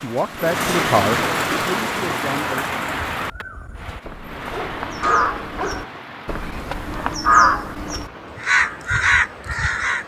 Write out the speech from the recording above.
Walk back to the car.